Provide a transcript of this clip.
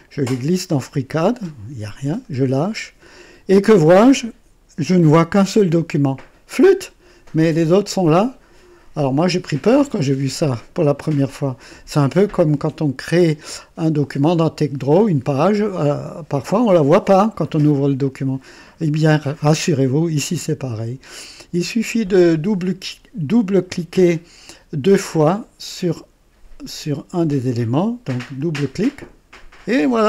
Je les glisse dans FreeCAD, il n'y a rien, je lâche. Et que vois-je? Je ne vois qu'un seul document. Flûte! Mais les autres sont là. Alors moi j'ai pris peur quand j'ai vu ça pour la première fois. C'est un peu comme quand on crée un document dans TechDraw, une page, parfois on ne la voit pas quand on ouvre le document. Eh bien rassurez-vous, ici c'est pareil. Il suffit de double-cliquer 2 fois sur un des éléments, donc double-clic, et voilà.